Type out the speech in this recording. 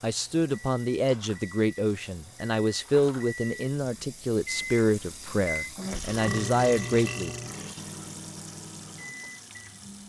I stood upon the edge of the great ocean, and I was filled with an inarticulate spirit of prayer, and I desired greatly